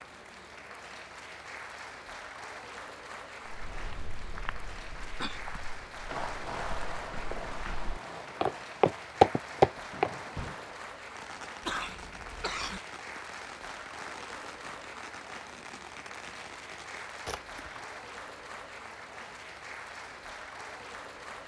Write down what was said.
(no speech)